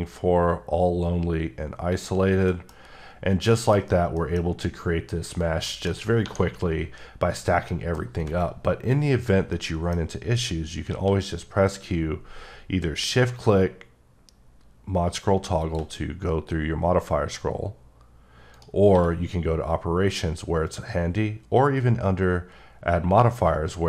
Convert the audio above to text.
for all lonely and isolated. And just like that, we're able to create this mesh just very quickly by stacking everything up. But in the event that you run into issues, you can always just press Q, either shift click mod scroll toggle to go through your modifier scroll, or you can go to operations where it's handy, or even under add modifiers where